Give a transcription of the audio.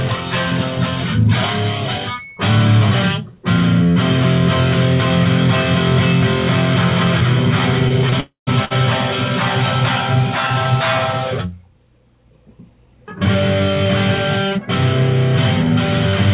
(no speech)